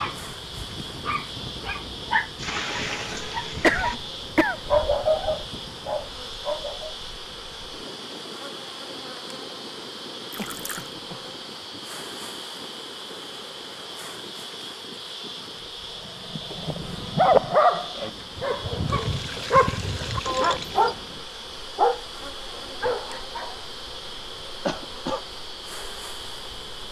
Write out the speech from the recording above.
(no speech)